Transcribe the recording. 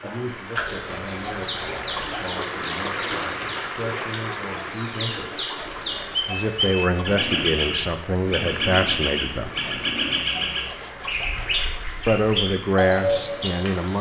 Communities invested many years in multiplying questions of deep interest, as if they were investigating something that had fascinated them. Spread over the grass and in a